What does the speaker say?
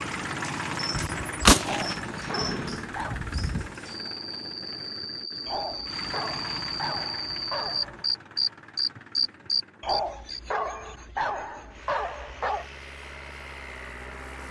(no speech)